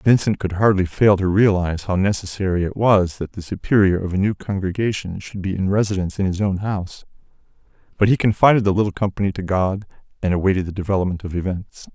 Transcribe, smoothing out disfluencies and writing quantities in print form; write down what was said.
Vincent could hardly fail to realize how necessary it was that the superior of a new congregation should be in residence in his own house. But he confided the little company to God and awaited the development of events.